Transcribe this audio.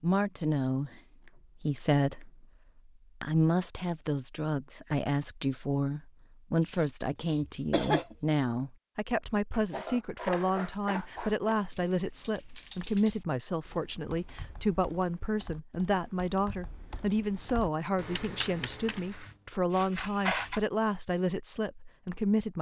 "Martineau," he said, "I must have those drugs I asked you for when first I came to you. Now." I kept my pleasant secret for a long time, but at last I let it slip, and committed myself, fortunately, to but one person, and that my daughter. And even so, I hardly think she understood me. For a long time, but at last I let it slip, and committed